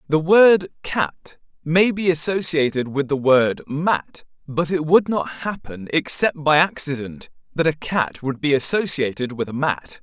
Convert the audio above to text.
The word cat may be associated with the word mat, but it would not happen except by accident that a cat would be associated with a mat.